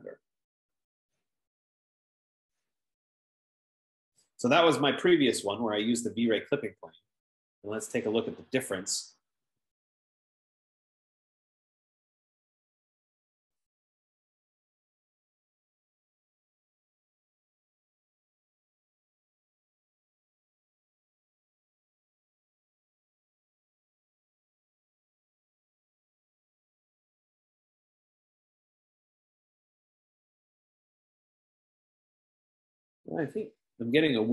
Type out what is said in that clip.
So that was my previous one where I used the V-Ray clipping plane. And let's take a look at the difference. I think I'm getting a